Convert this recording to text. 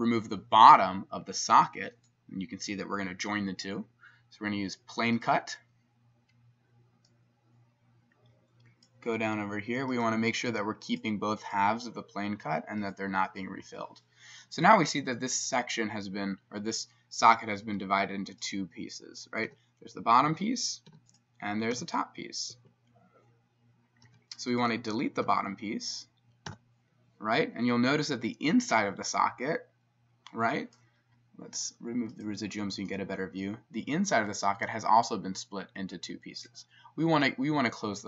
remove the bottom of the socket, and you can see that we're going to join the two. So we're going to use plane cut. Go down over here. We want to make sure that we're keeping both halves of the plane cut and that they're not being refilled. So now we see that this section has been, or this socket has been divided into two pieces, right? There's the bottom piece and there's the top piece. So we want to delete the bottom piece, right? And you'll notice that the inside of the socket, right? Let's remove the residuum so you can get a better view. The inside of the socket has also been split into two pieces. We want to close